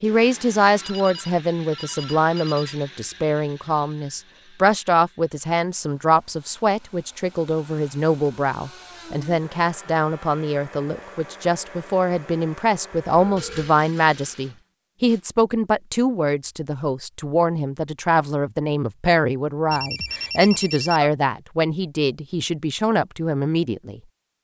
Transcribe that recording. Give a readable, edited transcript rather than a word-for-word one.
He raised his eyes towards heaven with a sublime emotion of despairing calmness, brushed off with his hand some drops of sweat which trickled over his noble brow, and then cast down upon the earth a look which just before had been impressed with almost divine majesty. He had spoken but 2 words to the host to warn him that a traveler of the name of Parry would arrive, and to desire that, when he did, he should be shown up to him immediately.